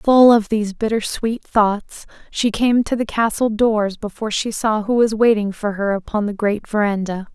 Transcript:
Full of these bittersweet thoughts, she came to the castle doors before she saw who was waiting for her upon the great veranda.